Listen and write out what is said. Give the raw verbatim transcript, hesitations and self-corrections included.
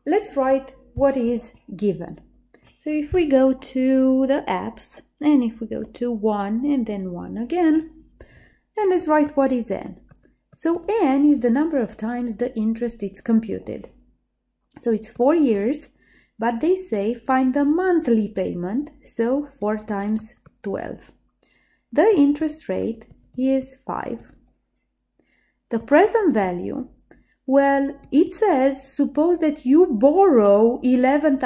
let's write what is given. So if we go to the apps, and if we go to one and then one again, and let's write what is n. So n is the number of times the interest is computed. So it's four years, but they say find the monthly payment, so four times twelve. The interest rate is five. The present value, well, it says suppose that you borrow eleven